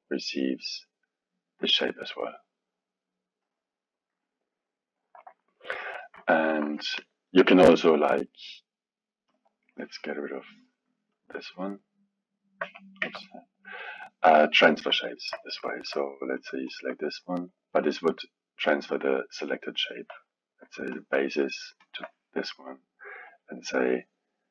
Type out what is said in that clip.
receives this shape as well. And you can also, like, let's get rid of this one. Transfer shapes this way. So let's say you select this one, but this would transfer the selected shape. Let's say the basis to this one, and say